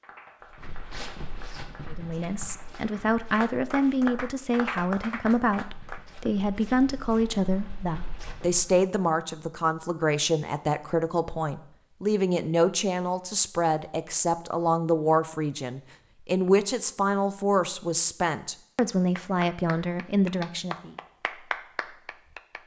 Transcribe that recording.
Loneliness, and without either of them being able to say how it had come about, they had begun to call each other thou. They stayed the march of the conflagration at that critical point, leaving it no channel to spread except along the wharf region, in which its final force was spent. When they fly up yonder in the direction of thee.